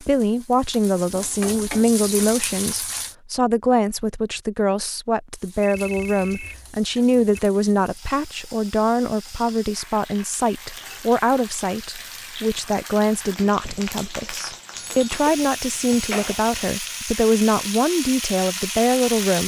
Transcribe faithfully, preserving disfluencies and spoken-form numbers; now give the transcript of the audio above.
Billy, watching the little scene with mingled emotions, saw the glance with which the girl swept the bare little room, and she knew that there was not a patch or darn or poverty spot in sight or out of sight which that glance did not encompass. She had tried not to seem to look about her, but there was not one detail of the bare little room